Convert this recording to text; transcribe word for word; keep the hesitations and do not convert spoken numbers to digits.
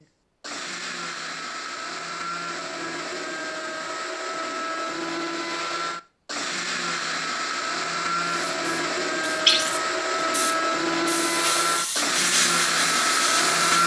(no speech)